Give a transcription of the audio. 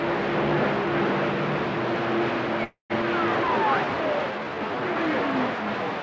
(no speech)